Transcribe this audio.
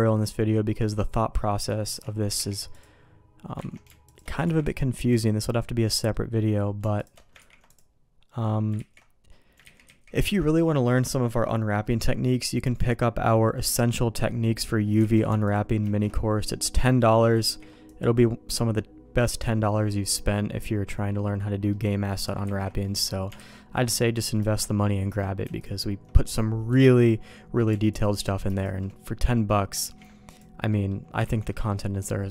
in this video because the thought process of this is kind of a bit confusing. This would have to be a separate video, but if you really want to learn some of our unwrapping techniques, you can pick up our Essential Techniques for UV Unwrapping mini course. It's $10. It'll be some of the best $10 you've spent if you're trying to learn how to do game asset unwrapping. So I'd say just invest the money and grab it, because we put some really detailed stuff in there, and for $10, I mean, I think the content is there